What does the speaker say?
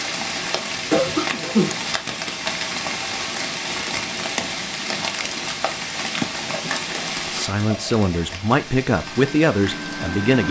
Silent cylinders might pick up with the others and begin again.